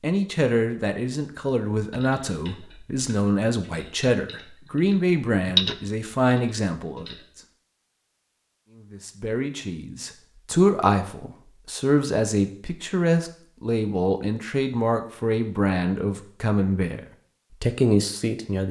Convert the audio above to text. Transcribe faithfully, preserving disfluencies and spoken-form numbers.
Any cheddar that isn't colored with annatto is known as white cheddar. Green Bay brand is a fine example of it. This berry cheese, Tour Eiffel, serves as a picturesque label and trademark for a brand of Camembert. Taking his seat near